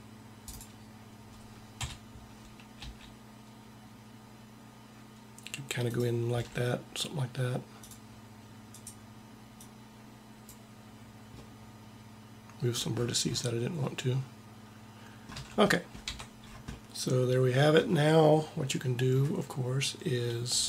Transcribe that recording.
Could kind of go in like that, something like that. Move some vertices that I didn't want to. Okay, so there we have it. Now what you can do, of course, is